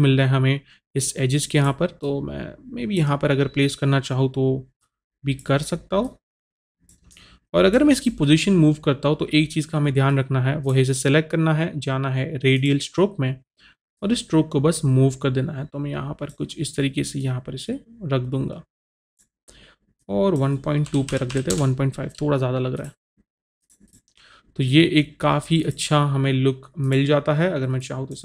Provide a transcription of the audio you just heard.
मिल रहा है हमें इस एजेस के यहाँ पर। तो मैं मे बी यहाँ पर अगर प्लेस करना चाहूँ तो भी कर सकता हूँ। और अगर मैं इसकी पोजीशन मूव करता हूँ तो एक चीज़ का हमें ध्यान रखना है, वो है इसे सेलेक्ट करना है, जाना है रेडियल स्ट्रोक में और इस स्ट्रोक को बस मूव कर देना है। तो मैं यहाँ पर कुछ इस तरीके से यहाँ पर इसे रख दूंगा और 1.2 पे रख देते हैं, 1.5 थोड़ा ज़्यादा लग रहा है। तो ये एक काफ़ी अच्छा हमें लुक मिल जाता है। अगर मैं चाहूँ तो